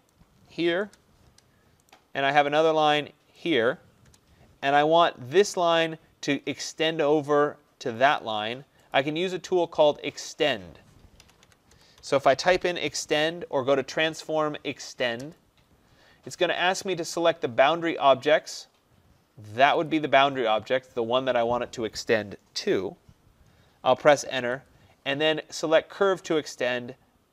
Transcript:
here, and I have another line here, and I want this line to extend over to that line, I can use a tool called extend. So if I type in extend or go to transform extend, it's going to ask me to select the boundary objects. That would be the boundary object, the one that I want it to extend to. I'll press enter and then select curve to extend.